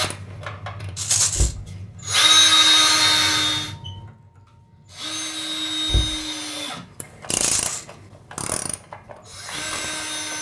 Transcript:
(no speech)